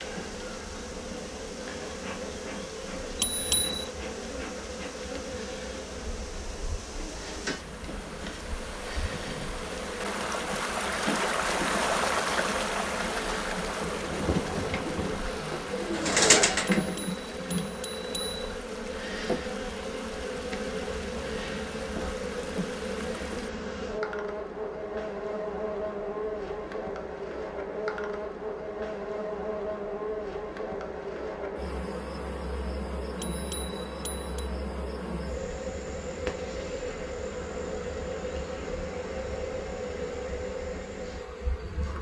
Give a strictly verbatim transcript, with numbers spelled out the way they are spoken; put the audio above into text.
(no speech)